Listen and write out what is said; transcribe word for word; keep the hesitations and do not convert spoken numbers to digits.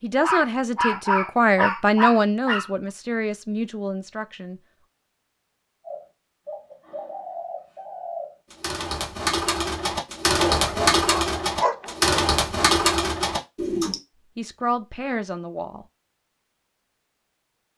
He does not hesitate to acquire, by no one knows what mysterious mutual instruction. He scrawled pears on the wall.